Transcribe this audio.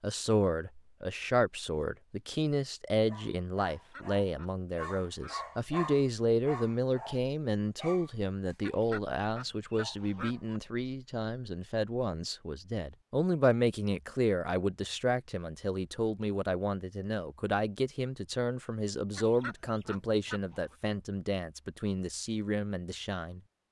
A sword, a sharp sword. The keenest edge in life lay among their roses. A few days later, the miller came and told him that the old ass, which was to be beaten 3 times and fed once, was dead. Only by making it clear I would distract him until he told me what I wanted to know could I get him to turn from his absorbed contemplation of that phantom dance between the sea rim and the shine.